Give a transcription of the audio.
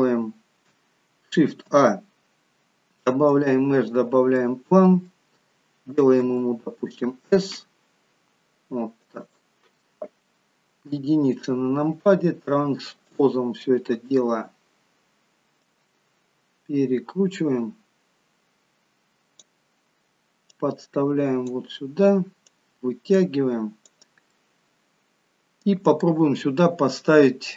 Shift-A, добавляем Mesh, добавляем план, делаем ему, допустим, S, вот так. Единица на нампаде, транспозом все это дело перекручиваем, подставляем вот сюда, вытягиваем и попробуем сюда поставить